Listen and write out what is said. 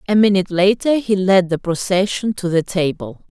A minute later, he led the procession to the table.